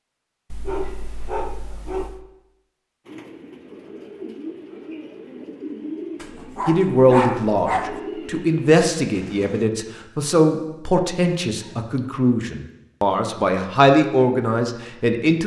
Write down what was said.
He did world at large to investigate the evidence for so portentous a conclusion. Mars, by a highly organized and